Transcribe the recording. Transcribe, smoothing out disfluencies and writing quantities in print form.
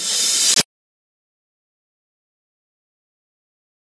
(no speech)